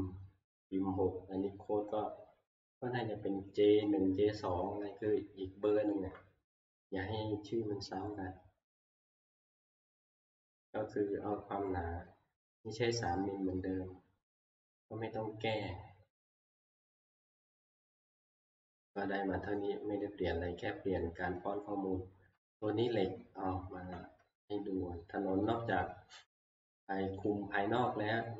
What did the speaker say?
พิมพ์6อันนี้โค้ดก็น่าจะเป็น J1 J2 อะไรคืออีกเบอร์หนึ่งเนี่ยอย่าให้ชื่อมันซ้ำกันก็คือเอาความหนาไม่ใช่3 มิลเหมือนเดิมก็ไม่ต้องแก้ก็ได้มาเท่านี้ไม่ได้เปลี่ยนอะไรแค่เปลี่ยนการป้อนข้อมูลตัวนี้เหล็กเอามาให้ดูถนนนอกจากคุมภายนอกแล้ว